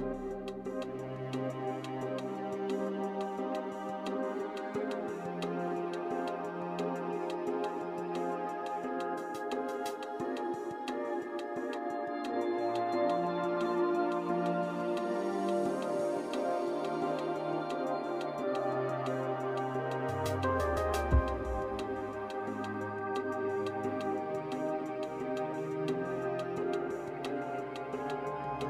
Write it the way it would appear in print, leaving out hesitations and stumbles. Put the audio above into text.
(no speech)